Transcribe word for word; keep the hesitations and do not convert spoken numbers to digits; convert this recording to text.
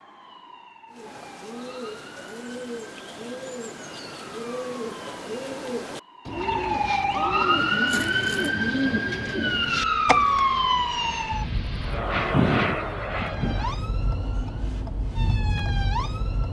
(no speech)